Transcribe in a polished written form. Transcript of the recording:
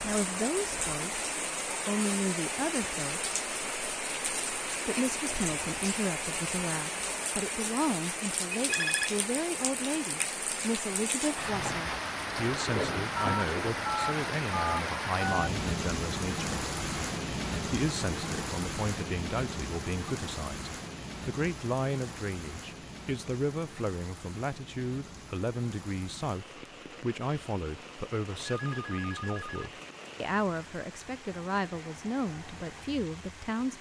Now if those folks only knew the other folks... But Mr. Pendleton interrupted with a laugh. But it belonged, until lately, to a very old lady, Miss Elizabeth Russell. He is sensitive, I know, but so is any man of a high mind and a generous nature. He is sensitive on the point of being doubted or being criticized. The great line of drainage is the river flowing from latitude 11 degrees south, which I followed for over 7 degrees northward. The hour of her expected arrival was known to but few of the town's